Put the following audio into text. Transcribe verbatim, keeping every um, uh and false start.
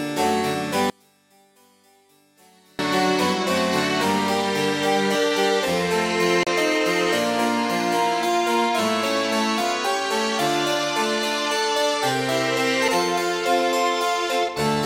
(no speech)